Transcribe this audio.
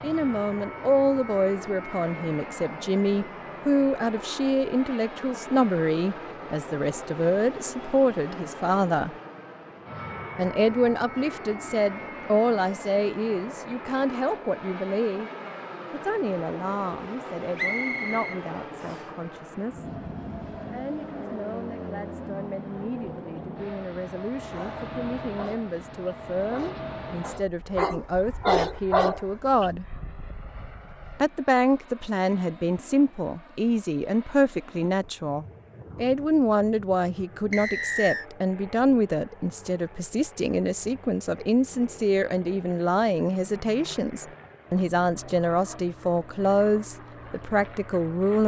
In a moment all the boys were upon him, except Jimmie, who, out of sheer intellectual snobbery, as the rest averred, supported his father. And Edwin, uplifted, said, "All I say is, you can't help what you believe." "It's only an alarm," said Edwin, not without self-consciousness. And it was known that Gladstone meant immediately to bring in a resolution for permitting members to affirm instead of taking oath by appealing to a god. At the bank the plan had been simple, easy, and perfectly natural. Edwin wondered why he could not accept and be done with it, instead of persisting in a sequence of insincere and even lying hesitations. And his aunt's generosity for clothes, the practical rule